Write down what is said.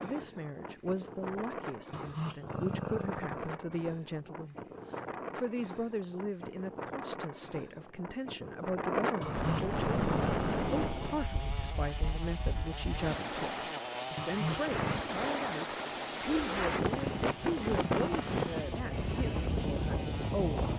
This marriage was the luckiest incident which could have happened to the young gentleman, for these brothers lived in a constant state of contention about the government of their children, both heartily despising the method which each other took, and praised outright "he who had made that silly little hat. Oh!